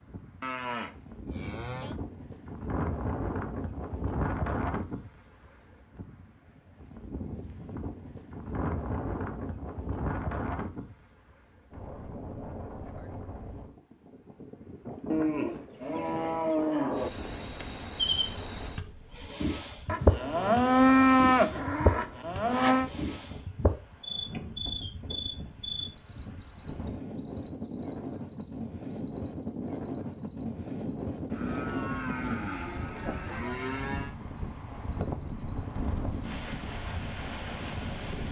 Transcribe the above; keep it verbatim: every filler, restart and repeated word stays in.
(no speech)